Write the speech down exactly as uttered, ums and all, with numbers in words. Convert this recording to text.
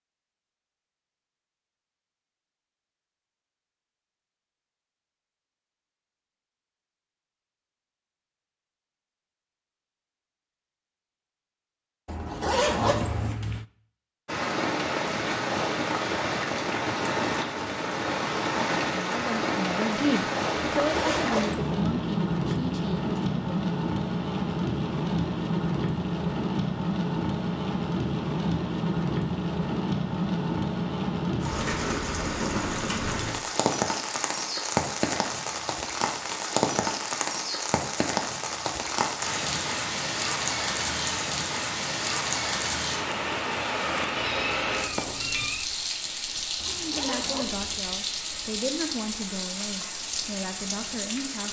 Banyak banget energi. Selain aku banyak berpeluang inovasi cilik gitu. That's exactly the gut feel. They did not want to go away. They let the doctor in his house